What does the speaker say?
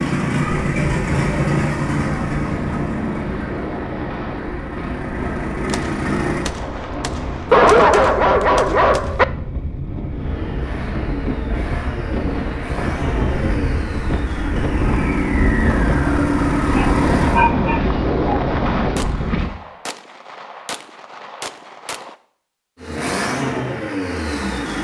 (no speech)